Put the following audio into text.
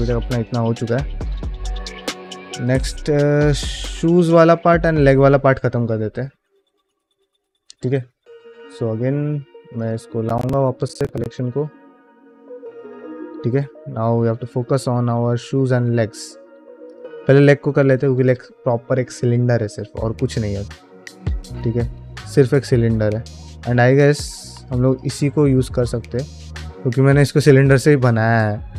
अभी तक अपना इतना हो चुका है। नेक्स्ट शूज़ वाला पार्ट एंड लेग वाला पार्ट ख़त्म कर देते हैं, ठीक है। सो अगेन मैं इसको लाऊंगा वापस से कलेक्शन को, ठीक है। Now we have to focus on our shoes and legs. पहले लेग को कर लेते हैं क्योंकि लेग प्रॉपर एक सिलेंडर है सिर्फ, और कुछ नहीं है, ठीक है, सिर्फ एक सिलेंडर है। एंड आई गेस हम लोग इसी को यूज़ कर सकते हैं क्योंकि मैंने इसको सिलेंडर से ही बनाया है,